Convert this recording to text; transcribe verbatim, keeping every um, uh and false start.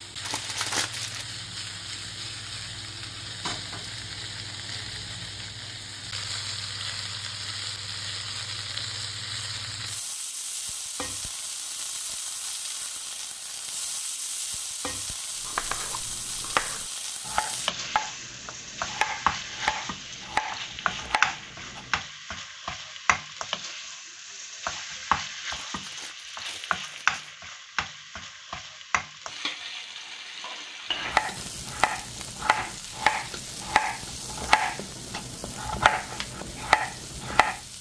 (no speech)